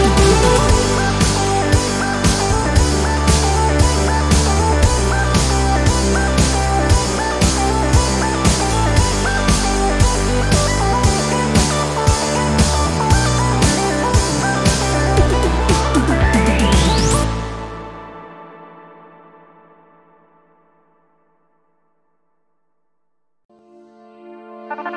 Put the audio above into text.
(no speech)